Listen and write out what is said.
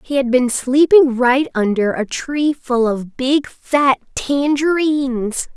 He had been sleeping right under a tree full of big, fat tangerines.